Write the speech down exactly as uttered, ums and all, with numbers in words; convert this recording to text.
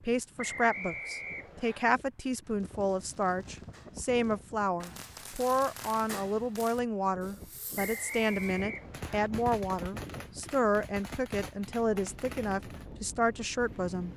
Paste for scrapbooks. Take half a teaspoonful of starch, same of flour. Pour on a little boiling water, let it stand a minute, add more water, stir and cook it until it is thick enough to starch a shirt bosom.